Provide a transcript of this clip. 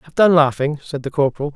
"Have done laughing," said the corporal.